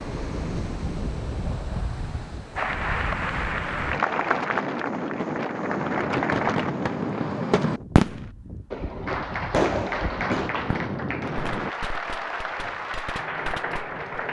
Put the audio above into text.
(no speech)